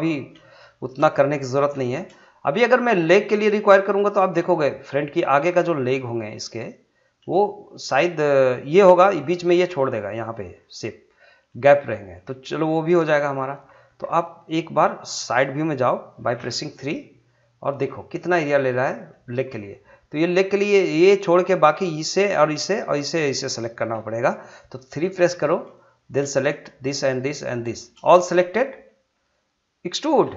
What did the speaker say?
अभी उतना करने की ज़रूरत नहीं है। अभी अगर मैं लेग के लिए रिक्वायर करूँगा तो आप देखोगे फ्रंट की आगे का जो लेग होंगे इसके, वो शायद ये होगा, बीच में ये छोड़ देगा, यहाँ पे सिर्फ गैप रहेंगे, तो चलो वो भी हो जाएगा हमारा। तो आप एक बार साइड व्यू में जाओ बाय प्रेसिंग 3 और देखो कितना एरिया ले रहा है लेग के लिए। तो ये लेग के लिए ये छोड़ के बाकी इसे और इसे और इसे सेलेक्ट करना पड़ेगा। तो 3 प्रेस करो, then select this and this and this, all selected, extrude.